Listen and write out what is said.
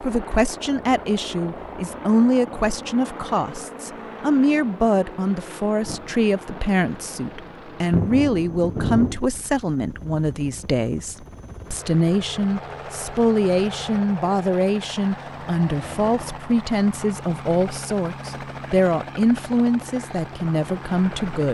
For the question at issue is only a question of costs, a mere bud on the forest tree of the parent suit, and really will come to a settlement one of these days. Obstination, spoliation, botheration, under false pretenses of all sorts, there are influences that can never come to good.